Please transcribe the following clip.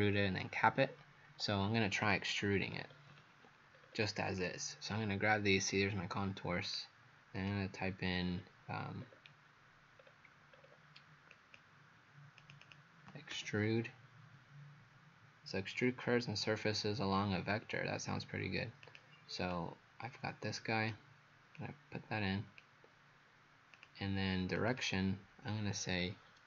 extrude it and then cap it. So I'm going to try extruding it just as is. So I'm going to grab these, see there's my contours, and I'm going to type in extrude. So extrude curves and surfaces along a vector. That sounds pretty good. So I've got this guy, I'm going to put that in, and then direction, I'm going to say